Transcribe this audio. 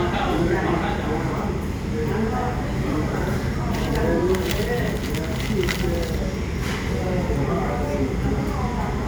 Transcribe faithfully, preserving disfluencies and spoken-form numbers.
(no speech)